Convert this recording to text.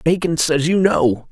Bacon says you know.